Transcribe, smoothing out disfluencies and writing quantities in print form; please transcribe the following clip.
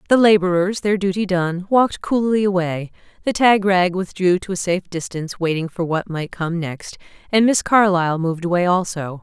The laborers, their duty done, walked coolly away. The tag rag withdrew to a safe distance, waiting for what might come next, and Miss Carlyle moved away also.